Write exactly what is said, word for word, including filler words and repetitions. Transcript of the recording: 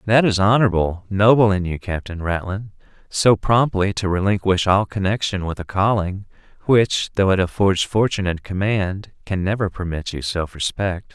"That is honorable, noble in you, Captain Rattlin, so promptly to relinquish all connection with a calling, which, though it affords fortune and command, can never permit you self-respect."